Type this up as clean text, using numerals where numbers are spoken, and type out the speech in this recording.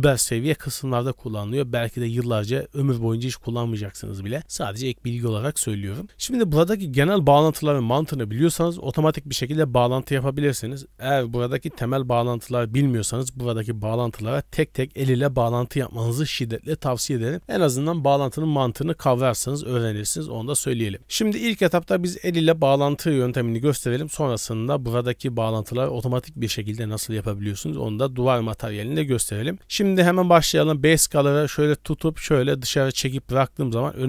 süper seviye kısımlarda kullanılıyor. Belki de yıllarca ömür boyunca hiç kullanmayacaksınız bile. Sadece ek bilgi olarak söylüyorum. Şimdi buradaki genel bağlantıların mantığını biliyorsanız otomatik bir şekilde bağlantı yapabilirsiniz. Eğer buradaki temel bağlantılar bilmiyorsanız buradaki bağlantılara tek tek el ile bağlantı yapmanızı şiddetle tavsiye ederim. En azından bağlantının mantığını kavrarsınız, öğrenirsiniz. Onu da söyleyelim. Şimdi ilk etapta biz el ile bağlantı yöntemini gösterelim. Sonrasında buradaki bağlantılar otomatik bir şekilde nasıl yapabiliyorsunuz onu da duvar materyalinde gösterelim. Şimdi hemen başlayalım. Base color'ı şöyle tutup şöyle dışarı çekip bıraktığım zaman